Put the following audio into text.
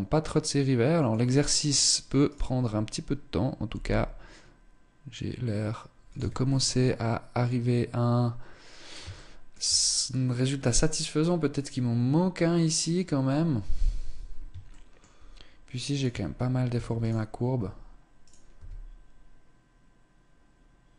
Pas trop de série vert, alors l'exercice peut prendre un petit peu de temps, en tout cas j'ai l'air de commencer à arriver à un résultat satisfaisant, peut-être qu'il m'en manque un ici quand même. Puis ici j'ai quand même pas mal déformé ma courbe.